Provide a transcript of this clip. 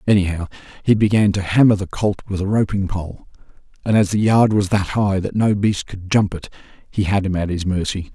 Anyhow, he began to hammer the colt with a roping pole, and as the yard was that high that no beast could jump it, he had him at his mercy.